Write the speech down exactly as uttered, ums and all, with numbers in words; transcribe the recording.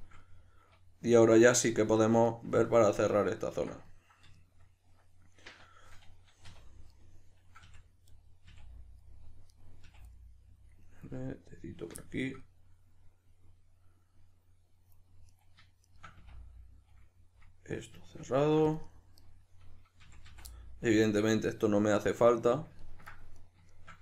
Y ahora ya sí que podemos ver para cerrar esta zona. Dedito por aquí. Esto cerrado. Evidentemente esto no me hace falta.